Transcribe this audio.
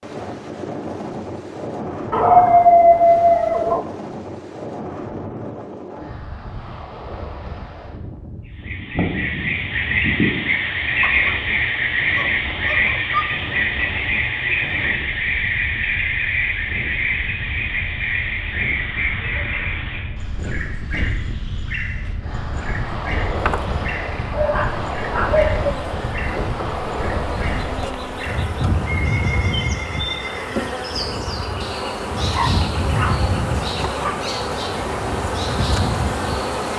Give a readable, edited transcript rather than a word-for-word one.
(no speech)